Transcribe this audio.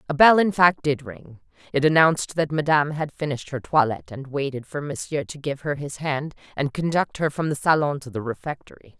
A bell in fact did ring. It announced that Madame had finished her toilette and waited for Monsieur to give her his hand and conduct her from the salon to the refectory.